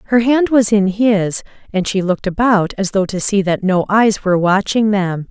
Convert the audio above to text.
Her hand was in his, and she looked about as though to see that no eyes were watching them.